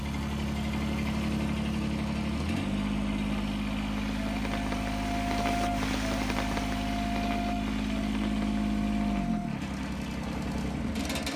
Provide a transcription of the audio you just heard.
(no speech)